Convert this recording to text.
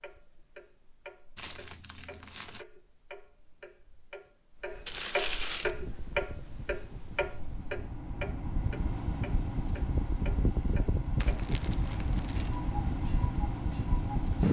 (no speech)